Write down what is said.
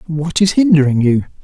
What is hindering you?